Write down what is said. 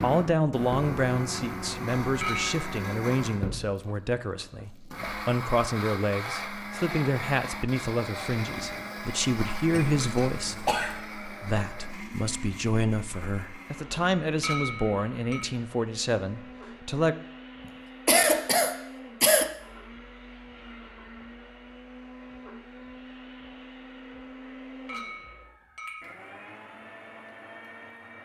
All down the long brown seats, members were shifting and arranging themselves more decorously, uncrossing their legs, slipping their hats beneath the leather fringes, that she would hear his voice. That must be joy enough for her. At the time Edison was born, in 1847,